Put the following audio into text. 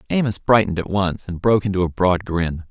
Amos brightened at once and broke into a broad grin.